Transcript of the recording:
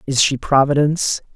Is she Providence?